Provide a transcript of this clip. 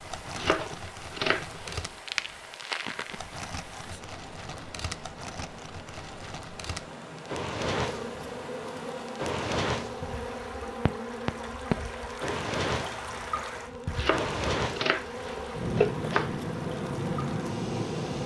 (no speech)